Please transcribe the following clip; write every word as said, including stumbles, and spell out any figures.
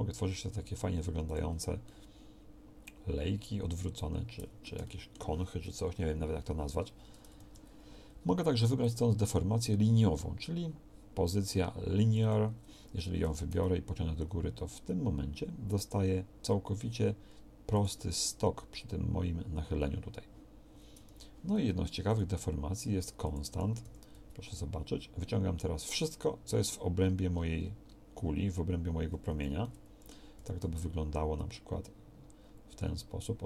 mogę tworzyć te takie fajnie wyglądające lejki odwrócone, czy, czy jakieś konchy, czy coś, nie wiem nawet jak to nazwać. Mogę także wybrać tą deformację liniową, czyli pozycja linear. Jeżeli ją wybiorę i pociągnę do góry, to w tym momencie dostaję całkowicie prosty stok przy tym moim nachyleniu tutaj. No i jedną z ciekawych deformacji jest constant. Proszę zobaczyć. Wyciągam teraz wszystko, co jest w obrębie mojej kuli, w obrębie mojego promienia. Tak to by wyglądało na przykład w ten sposób.